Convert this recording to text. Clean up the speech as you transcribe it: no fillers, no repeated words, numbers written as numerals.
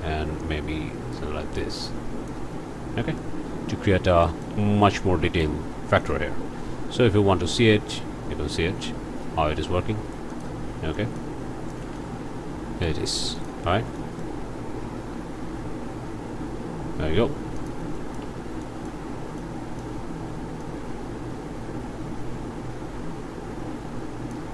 and maybe something like this. Okay, to create a much more detailed factor here. So if you want to see it, you can see it, how it is working. Okay, here it is. Alright, there you go.